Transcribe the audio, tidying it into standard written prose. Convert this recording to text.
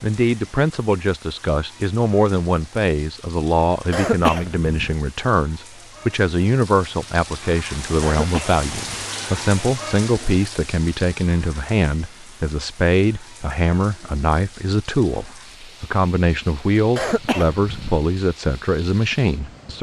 Indeed, the principle just discussed is no more than one phase of the law of economic diminishing returns, which has a universal application to the realm of value. A simple, single piece that can be taken into the hand, as a spade, a hammer, a knife, is a tool. A combination of wheels, levers, pulleys, etc. is a machine.